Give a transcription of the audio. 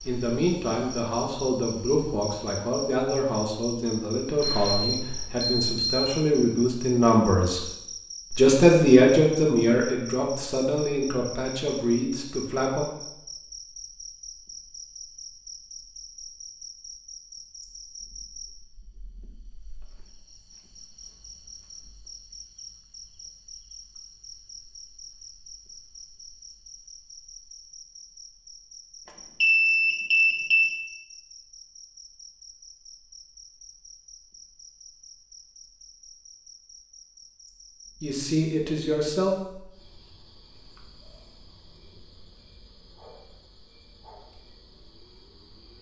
In the meantime, the household of Blue Fox, like all the other households in the little colony, had been substantially reduced in numbers. Just at the edge of the mere, it dropped suddenly into a patch of reeds to flap up You see it is yourself.